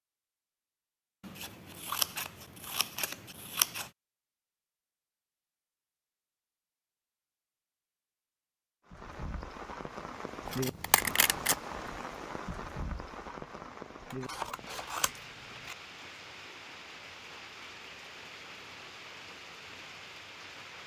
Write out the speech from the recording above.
(no speech)